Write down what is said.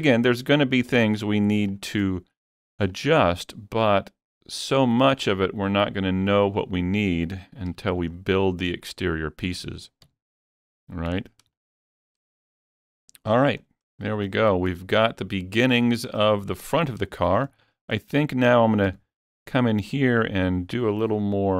Again, there's going to be things we need to adjust, but so much of it we're not going to know what we need until we build the exterior pieces. Right? All right, there we go. We've got the beginnings of the front of the car. I think now I'm going to come in here and do a little more